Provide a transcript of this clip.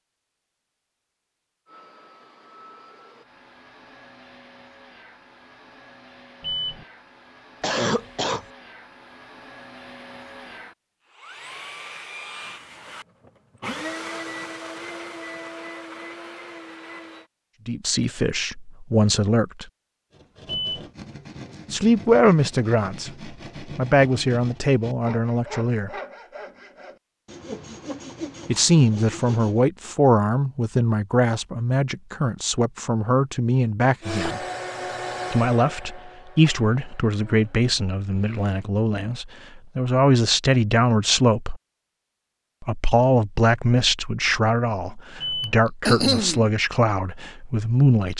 Deep-sea fish, once alert. Sleep well, Mr. Grant. My bag was here on the table under an electrolier. It seemed that from her white forearm within my grasp a magic current swept from her to me and back again. To my left, eastward, towards the Great Basin of the Mid-Atlantic lowlands, there was always a steady downward slope. A pall of black mist would shroud it all, dark curtain of sluggish cloud, with moonlight